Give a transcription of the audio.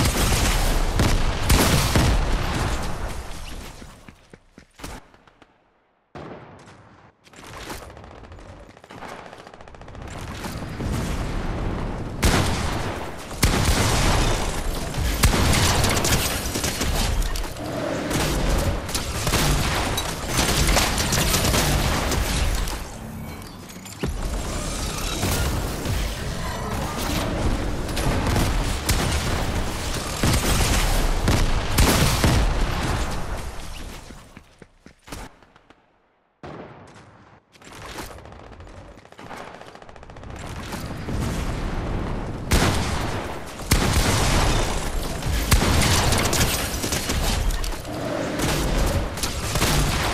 (no speech)